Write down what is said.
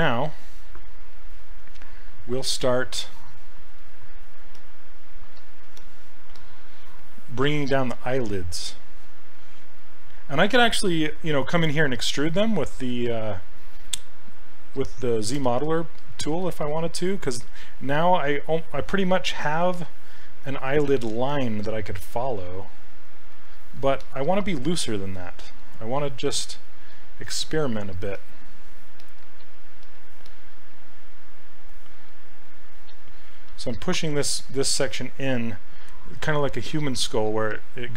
Now we'll start bringing down the eyelids, and I could actually, you know, come in here and extrude them with the Z modeler tool if I wanted to, because now I pretty much have an eyelid line that I could follow, but I want to be looser than that. I want to just experiment a bit. So I'm pushing this section in, kind of like a human skull, where it